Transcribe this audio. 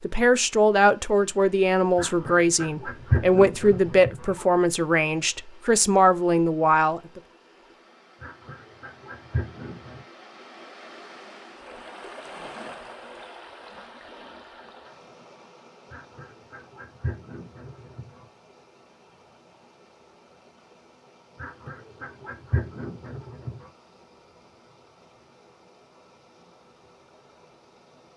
The pair strolled out towards where the animals were grazing and went through the bit of performance arranged, Chris marveling the while at the